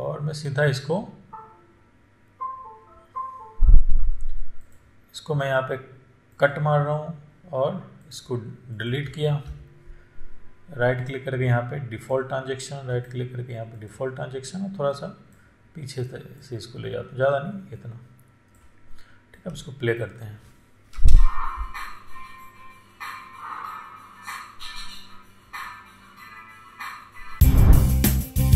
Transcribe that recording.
और मैं सीधा इसको मैं यहाँ पे कट मार रहा हूँ और इसको डिलीट किया। राइट क्लिक करके यहाँ पे डिफ़ॉल्ट ट्रांजेक्शन, राइट क्लिक करके यहाँ पे डिफ़ॉल्ट ट्रांजेक्शन, और थोड़ा सा पीछे से इसको ले जाता हूँ, ज़्यादा नहीं, इतना। ठीक है, अब इसको प्ले करते हैं।